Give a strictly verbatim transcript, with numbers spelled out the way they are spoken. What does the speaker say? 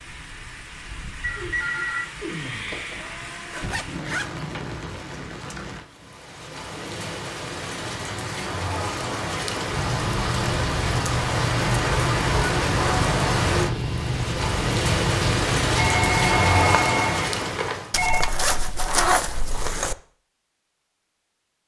(no speech)